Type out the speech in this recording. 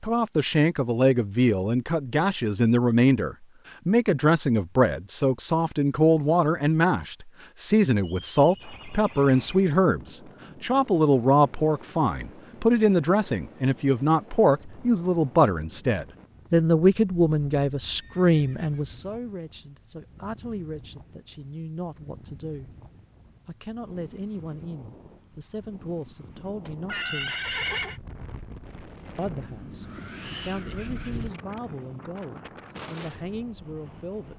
Cut off the shank of a leg of veal and cut gashes in the remainder. Make a dressing of bread, soaked soft in cold water and mashed. Season it with salt, pepper, and sweet herbs. Chop a little raw pork fine. Put it in the dressing, and if you have not pork, use a little butter instead. Then the wicked woman gave a scream and was so wretched, so utterly wretched, that she knew not what to do. I cannot let anyone in. The 7 dwarfs have told me not to. Inside the house, I found everything was marble and gold, and the hangings were of velvet.